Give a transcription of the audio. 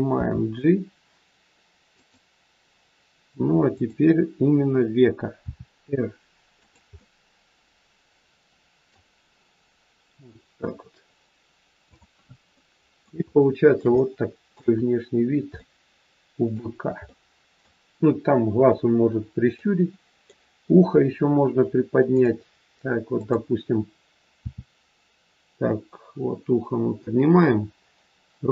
Нажимаем G. Ну а теперь именно века. F. Вот так вот. И получается вот такой внешний вид у быка. Ну там глаз он может прищурить. Ухо еще можно приподнять. Так вот, допустим. Так вот ухо мы поднимаем.